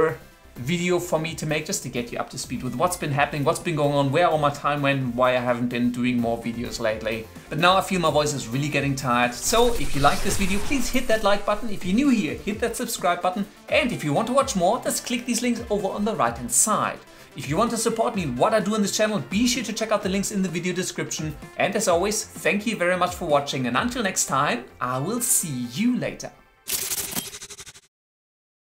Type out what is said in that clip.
video for me to make, just to get you up to speed with what's been happening, what's been going on, where all my time went, why I haven't been doing more videos lately. But now I feel my voice is really getting tired. So if you like this video, please hit that like button. If you're new here, hit that subscribe button. And if you want to watch more, just click these links over on the right hand side. If you want to support me in what I do on this channel, be sure to check out the links in the video description. And as always, thank you very much for watching, and until next time, I will see you later.